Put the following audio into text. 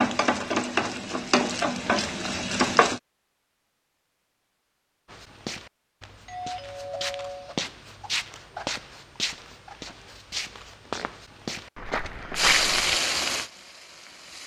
(no speech)